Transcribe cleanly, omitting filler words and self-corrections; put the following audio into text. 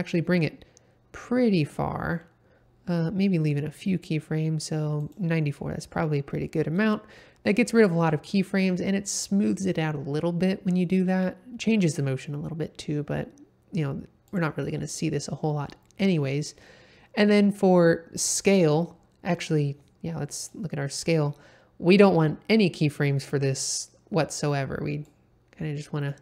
actually bring it pretty far. Maybe leaving a few keyframes, so 94, that's probably a pretty good amount. That gets rid of a lot of keyframes and it smooths it out a little bit when you do that. Changes the motion a little bit too, but you know, we're not really going to see this a whole lot anyways. And then for scale, actually, yeah, let's look at our scale. We don't want any keyframes for this whatsoever. We kind of just want to